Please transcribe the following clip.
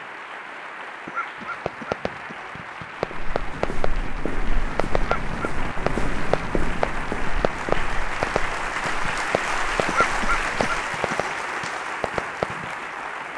(no speech)